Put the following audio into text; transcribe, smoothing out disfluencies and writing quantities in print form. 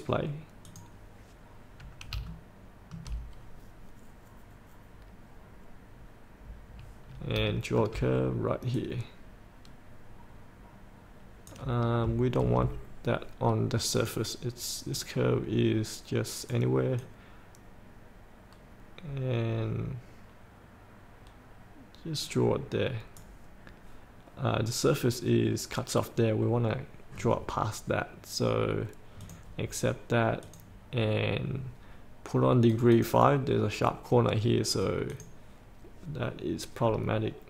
display. And draw a curve right here. We don't want that on the surface. This curve is just anywhere, and just draw it there. The surface is cuts off there. We want to draw it past that, so accept that and put on degree 5. There's a sharp corner here, so that is problematic.